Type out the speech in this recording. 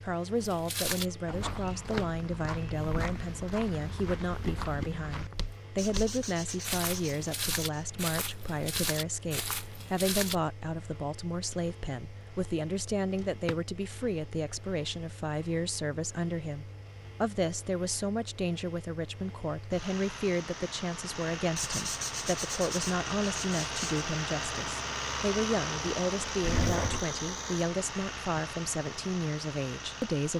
Charles resolved that when his brothers crossed the line dividing Delaware and Pennsylvania, he would not be far behind. They had lived with Massey 5 years up to the last March prior to their escape, having been bought out of the Baltimore slave pen, with the understanding that they were to be free at the expiration of 5 years' service under him. Of this, there was so much danger with a Richmond court that Henry feared that the chances were against him, that the court was not honest enough to do him justice. They were young, the oldest being about 20, the youngest not far from 17 years of age. The days of